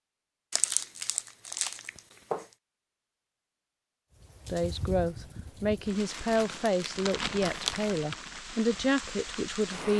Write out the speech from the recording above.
Day's growth, making his pale face look yet paler, and a jacket which would have been